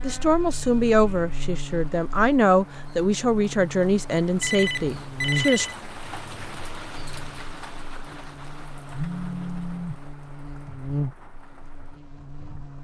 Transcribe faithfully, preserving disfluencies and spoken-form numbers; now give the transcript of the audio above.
"The storm will soon be over," she assured them. "I know that we shall reach our journey's end in safety." She was